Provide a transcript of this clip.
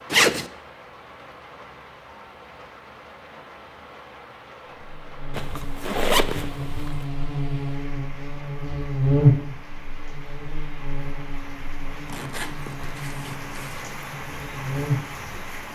(no speech)